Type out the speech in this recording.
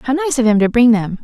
How nice of him to bring them.